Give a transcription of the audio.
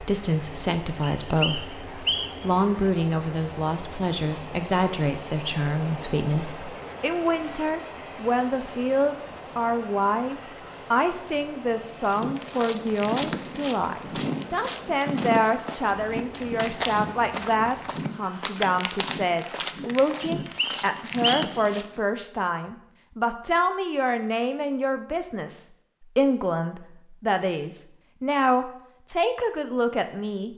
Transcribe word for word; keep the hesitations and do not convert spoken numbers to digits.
Distance sanctifies both. Long brooding over those lost pleasures exaggerates their charm and sweetness. In winter, when the fields are white, I sing this song for your delight. Don't stand there chattering to yourself like that, Humpty Dumpty said, looking at her for the first time. But tell me your name and your business. England, that is. Now, take a good look at me.